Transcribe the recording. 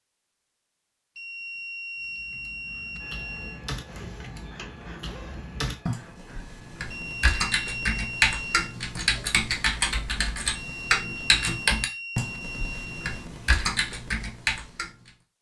(no speech)